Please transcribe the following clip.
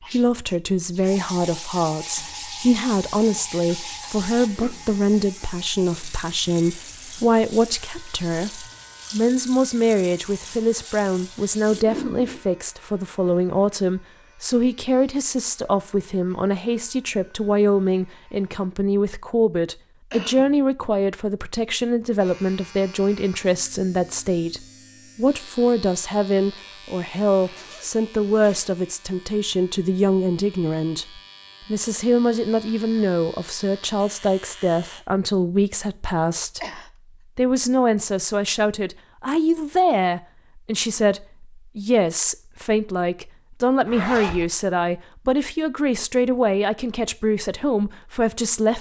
He loved her to his very heart of hearts. He had, honestly, for her but the rendered passion of passion. Why, what kept her? Mensmore's marriage with Phyllis Browne was now definitely fixed for the following autumn, so he carried his sister off with him on a hasty trip to Wyoming in company with Corbett, a journey required for the protection and development of their joint interests in that state. What for does heaven, or hell, send the worst of its temptation to the young and ignorant? Mrs. Hillmer did not even know of Sir Charles Dyke's death until weeks had passed. There was no answer, so I shouted, "Are you there?" And she said, "Yes," faint-like. "Don't let me hurry you," said I, "but if you agree straight away I can catch Bruce at home, for I've just left